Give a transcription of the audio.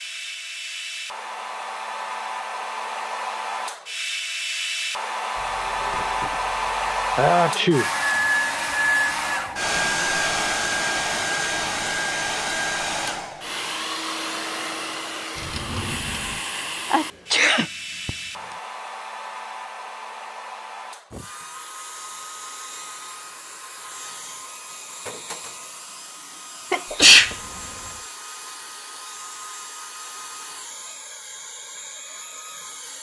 Achoo.